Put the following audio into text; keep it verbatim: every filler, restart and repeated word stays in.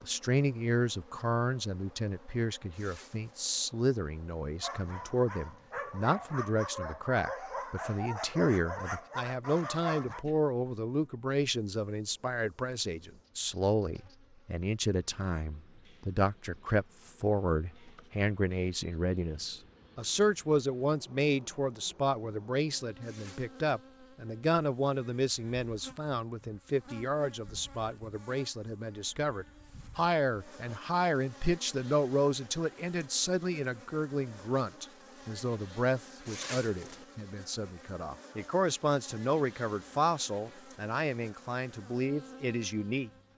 The straining ears of Carnes and Lieutenant Pierce could hear a faint slithering noise coming toward them, not from the direction of the crack, but from the interior of the... I have no time to pore over the lucubrations of an inspired press agent. Slowly, an inch at a time, the doctor crept forward, hand grenades in readiness. A search was at once made toward the spot where the bracelet had been picked up, and the gun of one of the missing men was found within fifty yards of the spot where the bracelet had been discovered. Higher and higher in pitch the note rose until it ended suddenly in a gurgling grunt, as though the breath which uttered it had been suddenly cut off. It corresponds to no recovered fossil, and I am inclined to believe it is unique.